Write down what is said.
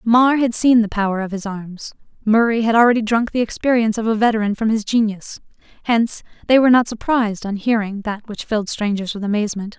Mar had seen the power of his arms. Murray had already drunk the experience of a veteran from his genius. Hence, they were not surprised on hearing that which filled strangers with amazement.